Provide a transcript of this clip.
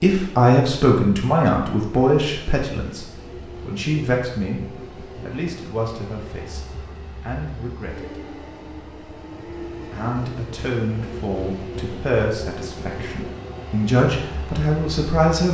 If I have spoken to my aunt with boyish petulance when she vexed me, at least it was to her face, and regretted, and atoned for to her satisfaction. Judge, but I will surprise her